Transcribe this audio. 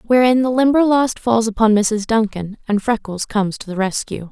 wherein the Limberlost falls upon Mrs. Duncan and Freckles comes to the rescue.